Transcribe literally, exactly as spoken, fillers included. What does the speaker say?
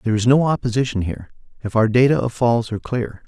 There is no opposition here if our data of falls are clear.